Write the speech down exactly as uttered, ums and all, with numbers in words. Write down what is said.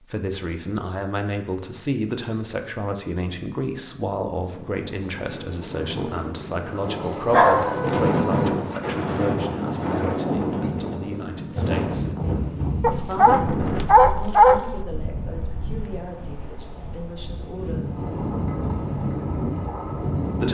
For this reason, I am unable to see that homosexuality in ancient Greece, while of great interest as a social and psychological problem, plays larger in sexual perversion as we know it in England or the United States. Father, not under the leg those peculiarities which distinguish his order.